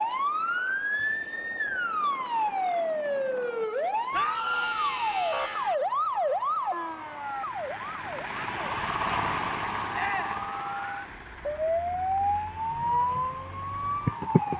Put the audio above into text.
(no speech)